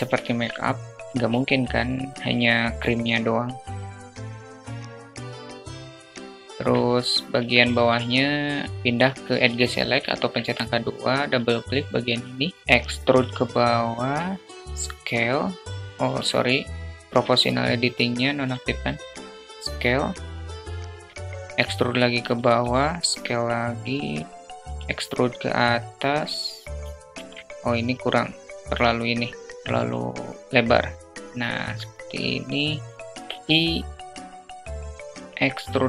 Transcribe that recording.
kita pakai make up, nggak mungkin kan hanya krimnya doang. Terus bagian bawahnya pindah ke Edge Select atau pencet angka 2, double klik bagian ini, extrude ke bawah, scale, proportional editingnya nonaktifkan, scale, extrude lagi ke bawah, scale lagi, extrude ke atas. Oh ini kurang, terlalu lebar. Nah seperti ini, extrude